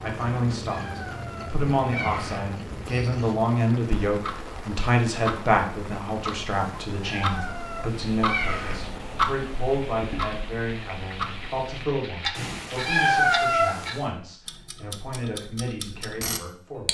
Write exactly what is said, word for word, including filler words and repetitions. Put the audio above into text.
I finally stopped, put him on the off side, gave him the long end of the yoke, and tied his head back with a halter strap to the chain, but to no purpose, for he pulled by the head very heavily, called to Philip, opened the subscription app once, and appointed a committee to carry the work forward.